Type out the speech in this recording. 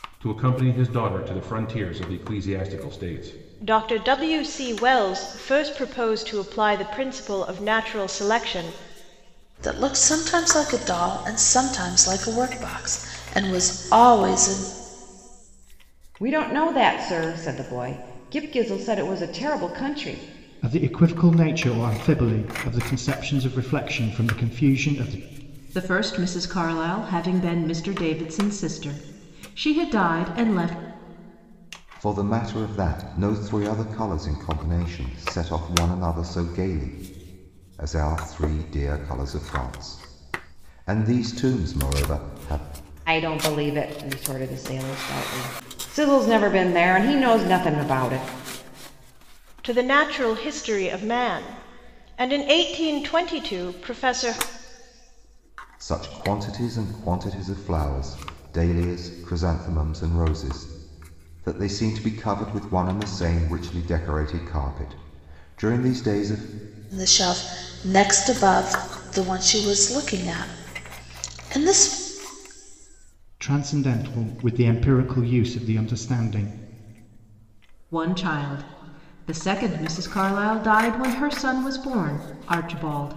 to accompany his daughter to the frontiers of the ecclesiastical states. Dr. W.C. Wells first proposed to apply the principle of natural selection that looks sometimes like a doll and sometimes like a workbox, and was always in... We don't know that, sir, said the boy. Gip Gizzle said it was a terrible country. Of the equivocal nature or amphiboly of the conceptions of reflection from the confusion of the first Mrs. Carlyle having been Mr. Davidson's sister. She had died and left... For the matter of that, no three other colours in combination set off one another so gaily as our three dear colours of France. And these tombs, moreover, have... I don't believe it, retorted the sailor stoutly. Sizzle's never been there, and he knows nothing about it. To the natural history of man. And in 1822, Professor... Such quantities and quantities of flowers, dahlias, chrysanthemums, and roses, that they seem to be covered with one and the same richly decorated carpet. During these days of... the shelf next above the one she was looking at. And this... transcendental with the empirical use of the understanding. One child. The second Mrs. Carlyle died when her son was born, Archibald.